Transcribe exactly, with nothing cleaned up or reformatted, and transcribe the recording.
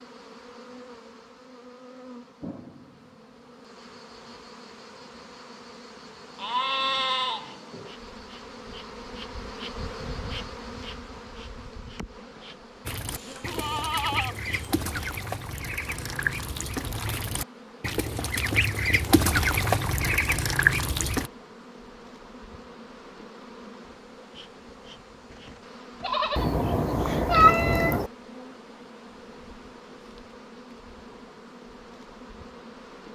(no speech)